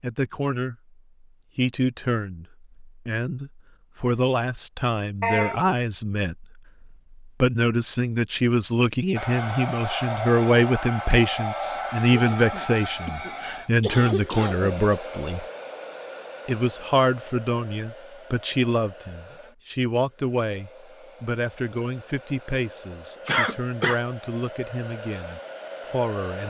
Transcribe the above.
At the corner he too turned, and for the last time their eyes met. But noticing that she was looking at him, he motioned her away with impatience and even vexation, and turned the corner abruptly. It was hard for Doña, but she loved him. She walked away, but after going 50 paces, she turned round to look at him again. Horror and